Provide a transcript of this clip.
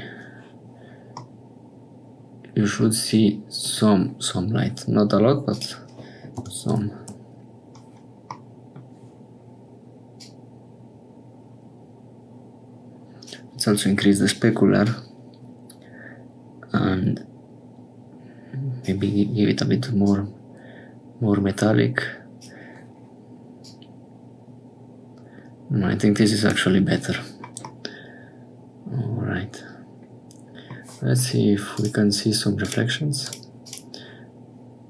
you should see some light, not a lot, but some. Let's also increase the specular and maybe give it a bit more metallic. I think this is actually better. Alright, let's see if we can see some reflections.